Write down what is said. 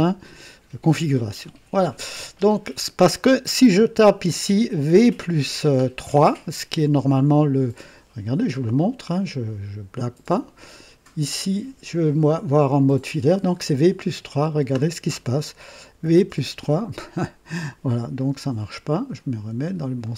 configuration. Voilà. Donc, parce que si je tape ici V plus 3, ce qui est normalement le... Regardez, je vous le montre, hein, je ne blague pas. Ici, je vais voir en mode filaire, donc c'est V plus 3, regardez ce qui se passe. V plus 3, voilà, donc ça ne marche pas, je me remets dans le bon